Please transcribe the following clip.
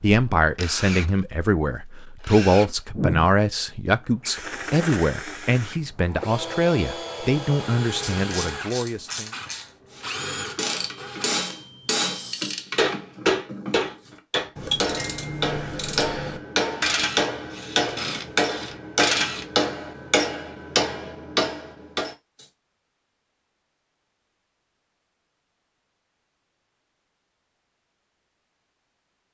The empire is sending him everywhere. Tobolsk, Benares, Yakutsk, everywhere. And he's been to Australia. They don't understand what a glorious thing.